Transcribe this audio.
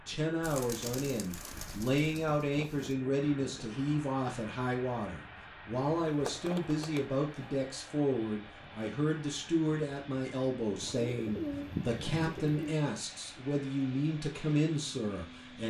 10 hours on end, laying out anchors in readiness to heave off at high water. While I was still busy about the decks forward, I heard the steward at my elbow saying, "The captain asks whether you mean to come in, sir,